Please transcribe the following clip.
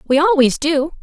We always do.